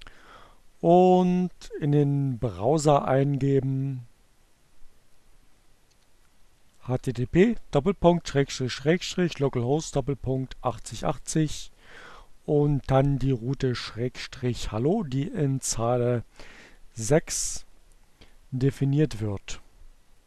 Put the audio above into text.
und in den Browser eingeben http://localhost:8080 und dann die Route /hallo, die in Zeile 6 definiert wird.